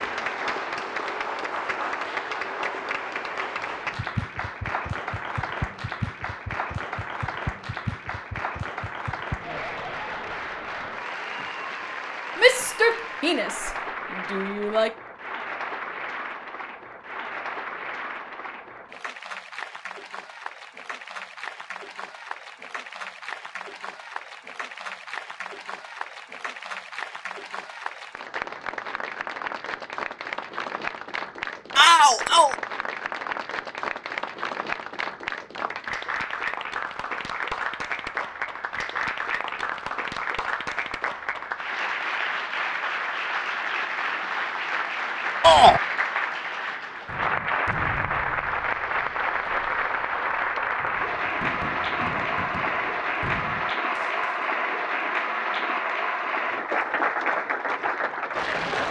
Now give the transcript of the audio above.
Mr. Penis, do you like... Ow! Ow! Oh!